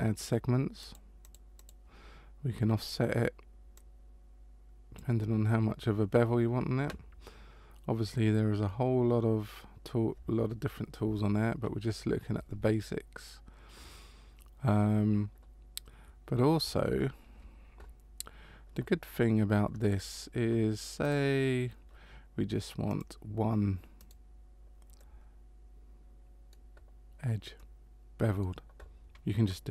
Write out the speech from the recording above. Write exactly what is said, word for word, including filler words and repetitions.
add segments. We can offset it depending on how much of a bevel you want on it. Obviously there is a whole lot of tool, a lot of different tools on there, but we're just looking at the basics. Um, but also the good thing about this is, say we just want one edge beveled, you can just